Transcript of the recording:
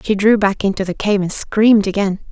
She drew back into the cave and screamed again.